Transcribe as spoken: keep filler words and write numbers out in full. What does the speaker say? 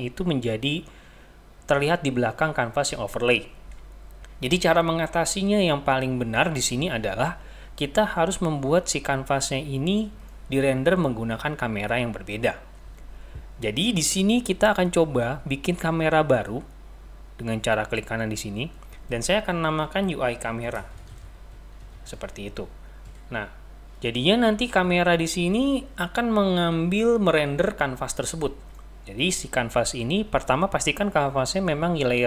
itu menjadi terlihat di belakang kanvas yang overlay. Jadi cara mengatasinya yang paling benar di sini adalah kita harus membuat si kanvasnya ini dirender menggunakan kamera yang berbeda. Jadi di sini kita akan coba bikin kamera baru dengan cara klik kanan di sini, dan saya akan namakan U I kamera. Seperti itu. Nah, jadinya nanti kamera di sini akan mengambil merender kanvas tersebut. Jadi si kanvas ini pertama pastikan kanvasnya memang layer